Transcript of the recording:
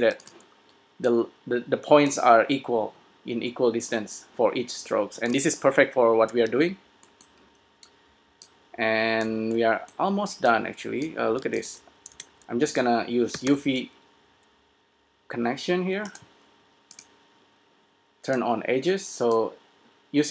that the points are equal in equal distance for each strokes, and this is perfect for what we are doing. And we are almost done actually. Look at this. I'm just gonna use UV connection here, turn on edges. So